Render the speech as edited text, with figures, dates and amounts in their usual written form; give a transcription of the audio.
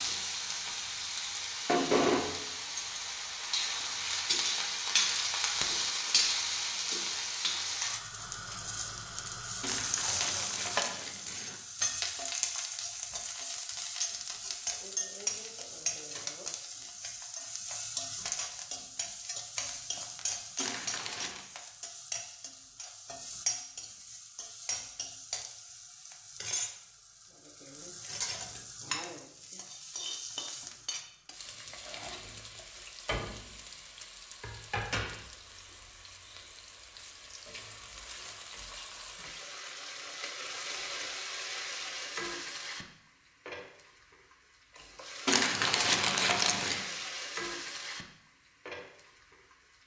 (no speech)